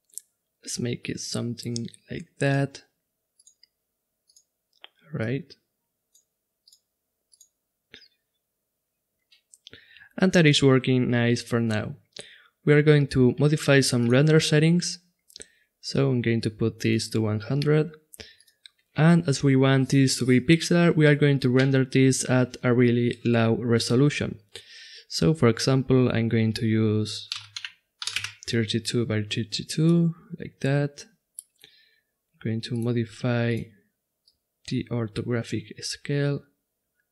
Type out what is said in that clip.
Let's make it something like that. Right. And that is working nice for now. We are going to modify some render settings. So I'm going to put this to 100. And as we want this to be pixel, we are going to render this at a really low resolution. So for example, I'm going to use 32 by 32, like that. I'm going to modify the orthographic scale